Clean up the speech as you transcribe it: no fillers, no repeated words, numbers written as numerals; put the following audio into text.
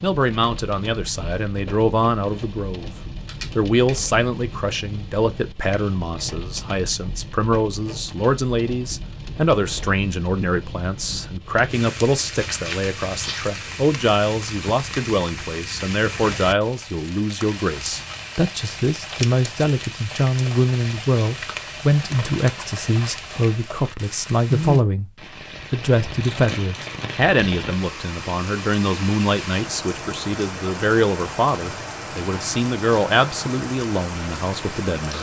Milbury mounted on the other side, and they drove on out of the grove, their wheels silently crushing delicate patterned mosses, hyacinths, primroses, lords and ladies, and other strange and ordinary plants, and cracking up little sticks that lay across the track. "Oh, Giles, you've lost your dwelling place, and therefore, Giles, you'll lose your grace." Duchesses, the most delicate and charming women in the world, went into ecstasies over couplets like the following, addressed to the Federate. Had any of them looked in upon her during those moonlight nights which preceded the burial of her father, they would have seen the girl absolutely alone in the house with the dead man.